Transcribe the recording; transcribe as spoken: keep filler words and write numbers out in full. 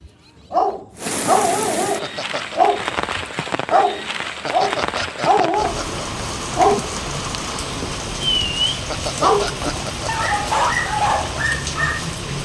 Oh!